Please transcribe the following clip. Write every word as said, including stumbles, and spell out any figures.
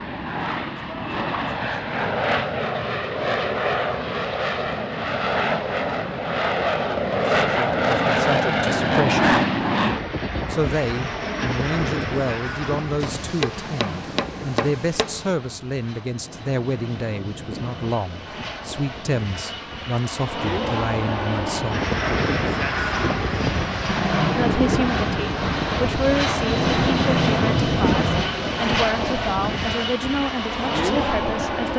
to suppression. So they, in ranged well, did on those two attend, and their best service lend against their wedding day, which was not long. Sweet Thames, run softly till I end my song. Let his humility, which were received with equal humour and applause, and were, withal, as original and as much to the purpose as the